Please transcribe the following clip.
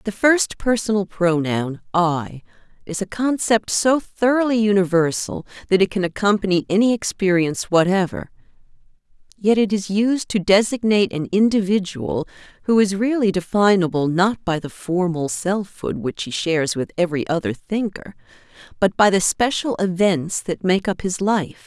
The first personal pronoun, I, is a concept so thoroughly universal that it can accompany any experience whatever. Yet it is used to designate an individual who is really definable not by the formal selfhood which he shares with every other thinker, but by the special events that make up his life.